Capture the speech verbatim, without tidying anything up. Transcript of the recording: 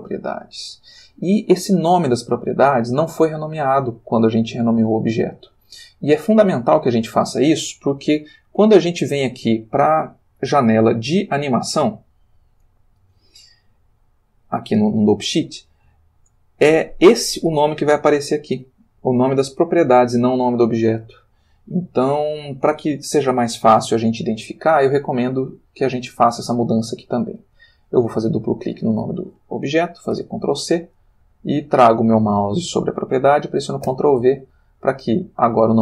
propriedades. E esse nome das propriedades não foi renomeado quando a gente renomeou o objeto. E é fundamental que a gente faça isso, porque quando a gente vem aqui para a janela de animação, aqui no, no Dopesheet, é esse o nome que vai aparecer aqui. O nome das propriedades e não o nome do objeto. Então, para que seja mais fácil a gente identificar, eu recomendo que a gente faça essa mudança aqui também. Eu vou fazer duplo clique no nome do objeto, fazer control C, e trago o meu mouse sobre a propriedade, pressiono control V, para que agora o nome